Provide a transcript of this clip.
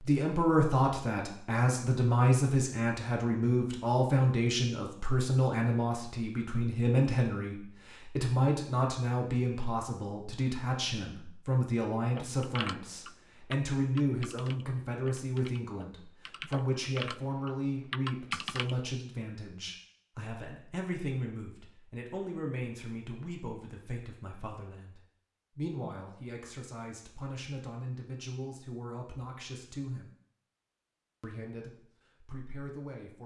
The Emperor thought that, as the demise of his aunt had removed all foundation of personal animosity between him and Henry, it might not now be impossible to detach him from the alliance of France, and to renew his own confederacy with England, from which he had formerly reaped so much advantage. I have had everything removed, and it only remains for me to weep over the fate of my fatherland. Meanwhile, he exercised punishment on individuals who were obnoxious to him. Prepared the way for